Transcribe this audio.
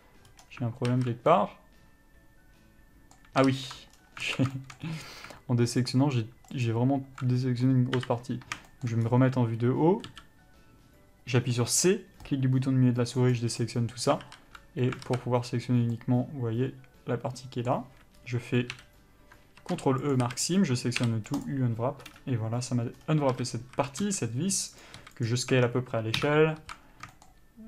J'ai un problème quelque part. Ah oui. En désélectionnant, j'ai vraiment désélectionné une grosse partie. Je vais me remettre en vue de haut. J'appuie sur C, clique du bouton du milieu de la souris, je désélectionne tout ça. Et pour pouvoir sélectionner uniquement, vous voyez, la partie qui est là, je fais CTRL E, marque sim, je sélectionne tout, U unwrap. Et voilà, ça m'a unwrappé cette partie, cette vis, que je scale à peu près à l'échelle.